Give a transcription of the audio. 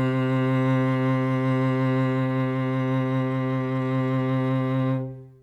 (no speech)